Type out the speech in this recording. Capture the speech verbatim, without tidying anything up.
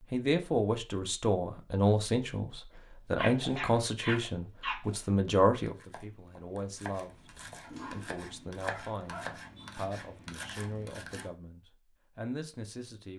He therefore wished to restore, in all essentials, that ancient constitution which the majority of the people had always loved, and for which they now find part of the machinery of the government. And this necessity